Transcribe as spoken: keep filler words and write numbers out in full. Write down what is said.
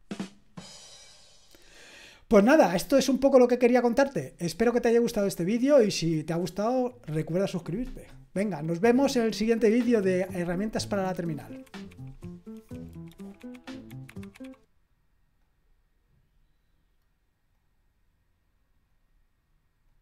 Pues nada, esto es un poco lo que quería contarte. Espero que te haya gustado este vídeo y si te ha gustado, recuerda suscribirte. Venga, nos vemos en el siguiente vídeo de herramientas para la terminal.